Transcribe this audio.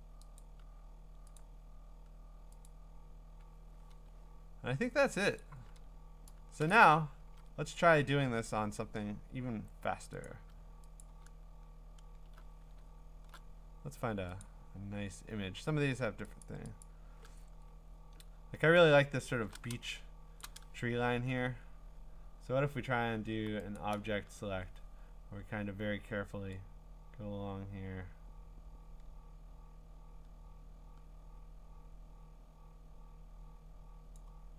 And I think that's it. So now, let's try doing this on something even faster. Let's find a nice image. Some of these have different things. Like I really like this sort of beach tree line here. So what if we try and do an object select where we kind of very carefully go along here.